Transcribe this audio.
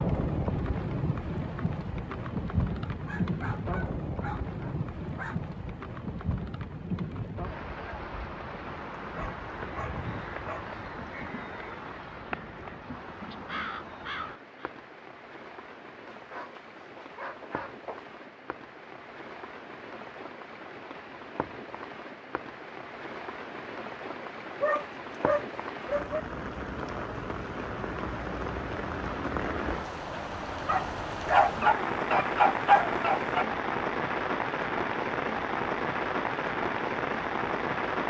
(no speech)